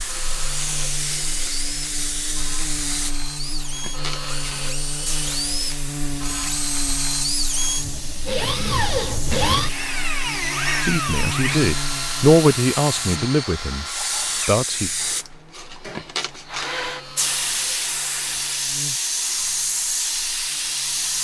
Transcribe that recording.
Leave me as he did, nor would he ask me to live with him, but he...